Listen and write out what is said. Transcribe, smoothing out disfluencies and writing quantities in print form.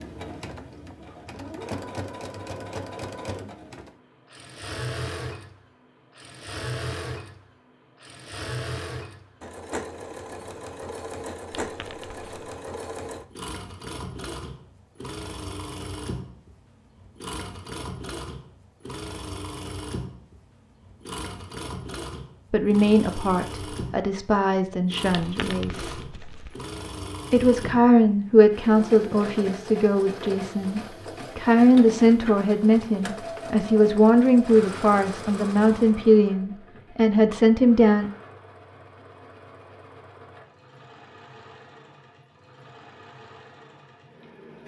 but remain apart, a despised and shunned race. It was Chiron who had counseled Orpheus to go with Jason. Chiron the centaur had met him as he was wandering through the forest on the mountain Pelion, and had sent him down